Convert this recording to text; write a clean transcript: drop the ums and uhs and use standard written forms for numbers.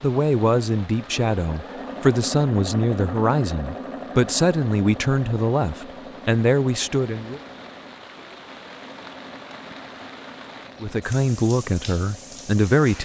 The way was in deep shadow, for the sun was near the horizon, but suddenly we turned to the left, and there we stood and with a kind look at her, and a very